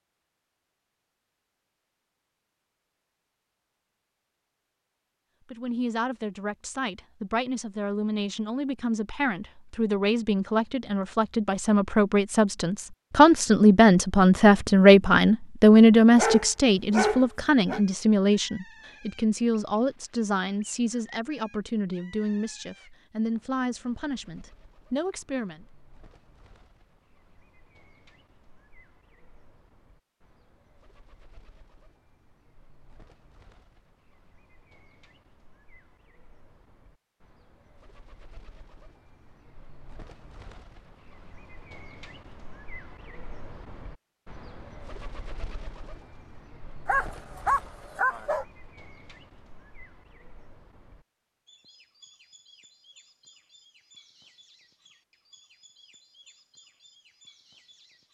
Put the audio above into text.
But when he is out of their direct sight, the brightness of their illumination only becomes apparent through the rays being collected and reflected by some appropriate substance. Constantly bent upon theft and rapine, though in a domestic state, it is full of cunning and dissimulation. It conceals all its designs, seizes every opportunity of doing mischief, and then flies from punishment. No experiment.